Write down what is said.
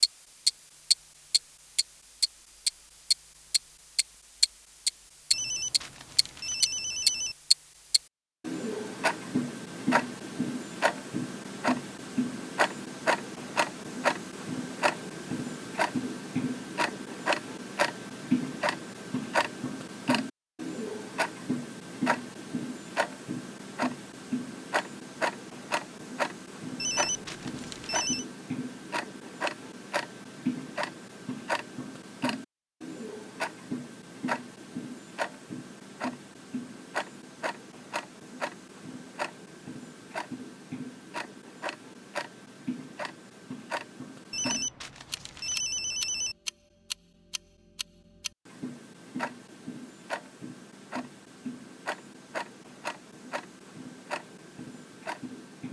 (no speech)